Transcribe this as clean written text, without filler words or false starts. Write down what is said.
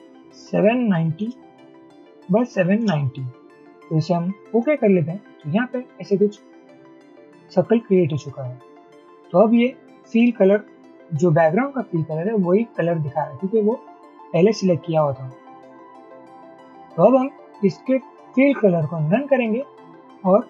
790 by 790। तो इसे हम ओके कर लेते हैं। तो यहाँ पे ऐसे कुछ सर्कल क्रिएट हो चुका है। तो अब ये फील कलर, जो बैकग्राउंड का फील कलर है वही कलर दिखा रहा है क्योंकि वो पहले सिलेक्ट किया हुआ था। तो अब हम इसके फील कलर को नन करेंगे और